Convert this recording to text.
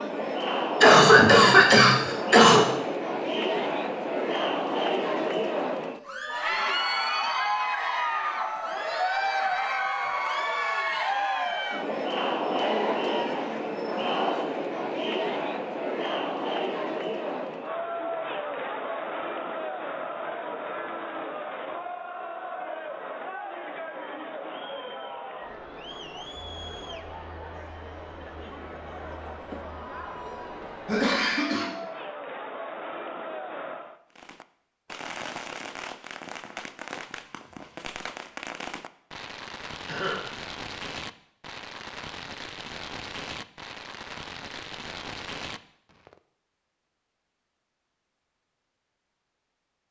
(no speech)